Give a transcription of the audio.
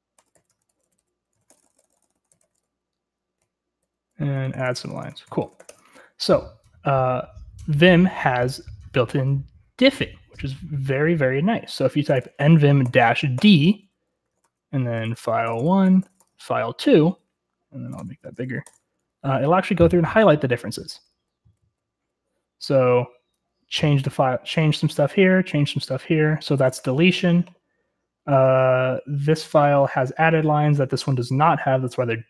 And add some lines. Cool. So Vim has built-in diffing, which is very, very nice. So if you type nvim-d and then file1, file2, and then I'll make that bigger, it'll actually go through and highlight the differences. So change the file, change some stuff here, change some stuff here. So that's deletion. This file has added lines that this one does not have. That's why they're